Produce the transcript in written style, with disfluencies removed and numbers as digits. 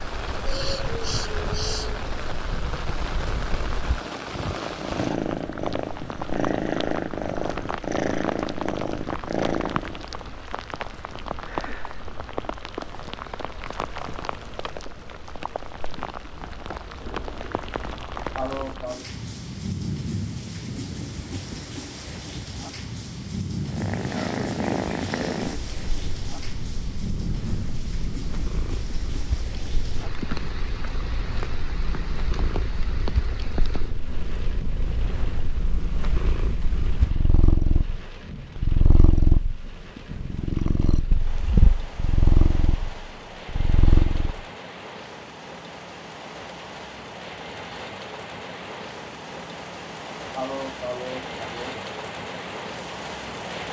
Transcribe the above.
Falou, falou. Falou, falou, falou.